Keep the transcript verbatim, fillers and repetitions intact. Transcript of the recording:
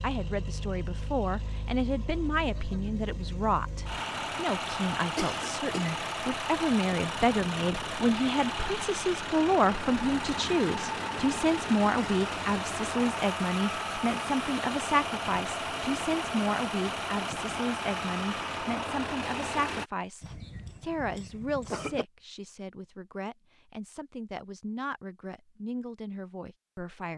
I had read the story before, and it had been my opinion that it was rot. No king, I felt certain, would ever marry a beggar maid when he had princesses galore from whom to choose. Two cents more a week out of Cicely's egg money meant something of a sacrifice. Two cents more a week out of Cicely's egg money meant something of a sacrifice. Sarah is real sick, she said with regret, and something that was not regret mingled in her voice for a fire.